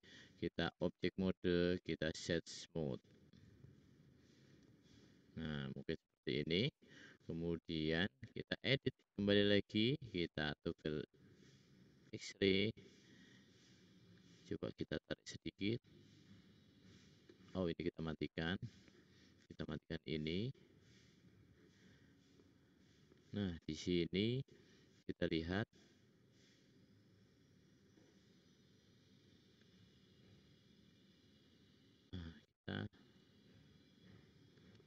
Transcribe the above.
Kita object mode, kita set smooth. Nah, mungkin seperti ini. Kemudian kita edit kembali lagi, kita toggle X-ray. Coba kita tarik sedikit. Oh, ini kita matikan. Kita matikan ini. Nah, di sini kita lihat